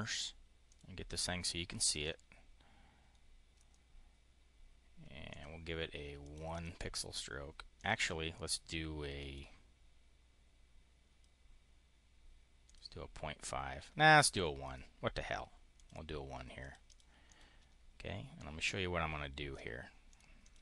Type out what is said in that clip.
and get this thing so you can see it. And we'll give it a 1 pixel stroke. Actually, let's do a 0.5. Nah, let's do a 1. What the hell? We'll do a 1 here. Okay, and let me show you what I'm going to do here.